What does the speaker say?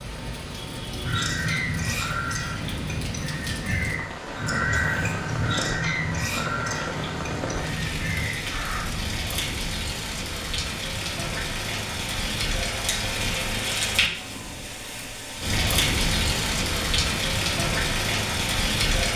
(no speech)